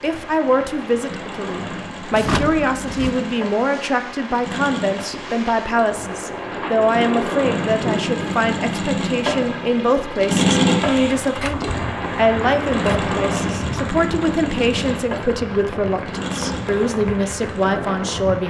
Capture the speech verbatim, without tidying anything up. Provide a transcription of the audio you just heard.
If I were to visit Italy, my curiosity would be more attracted by convents than by palaces, though I am afraid that I should find expectation in both places equally disappointing, and life in both places supported with impatience and quitted with reluctance. Crews leaving a sick wife on shore behind.